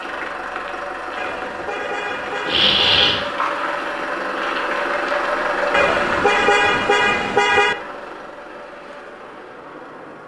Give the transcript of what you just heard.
(no speech)